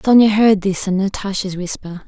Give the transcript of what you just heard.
Tonya heard this and Natasha's whisper.